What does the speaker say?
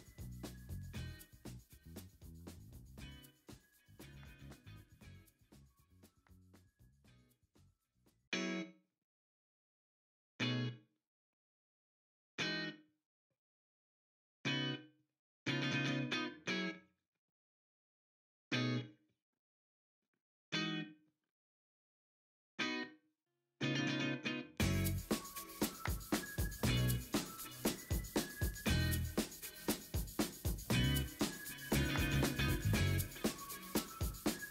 (no speech)